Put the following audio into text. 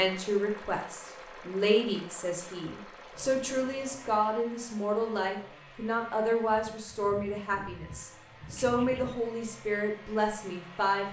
grant your request. Lady, says he, so truly as God in this mortal life could not otherwise restore me to happiness, so may the Holy Spirit bless me 5